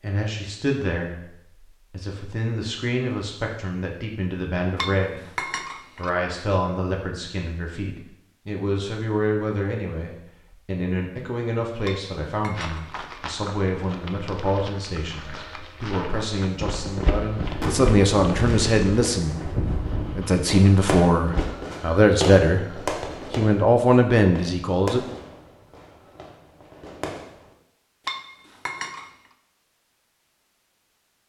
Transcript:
And as she stood there, as if within the screen of a spectrum that deepened to the band of red, her eyes fell on the leopard skin at her feet. It was February weather anyway, and in an echoing enough place that I found him, the subway of one of the metropolitan stations. People were pressing and jostling about him, and suddenly I saw him turn his head and listen, as I'd seen him before. Now there's better. He went off on a bend, as he calls it.